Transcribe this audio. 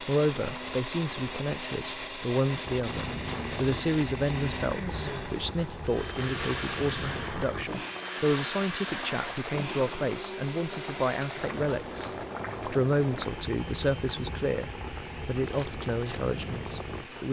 Moreover, they seem to be connected, the one to the other, with a series of endless belts, which Smith thought indicated automatic production. There was a scientific chap who came to our place and wanted to buy Aztec relics. After a moment or two, the surface was clear, but it offered no encouragement.